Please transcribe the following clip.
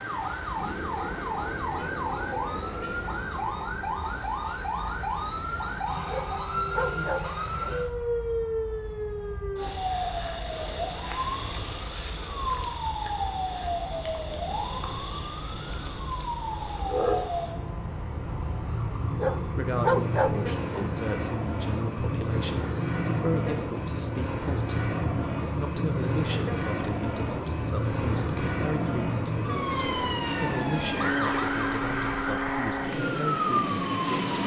Regarding emotional inverts in the general population, it is very difficult to speak positively, with nocturnal emissions often independent self-abuse become very frequent and exhausting.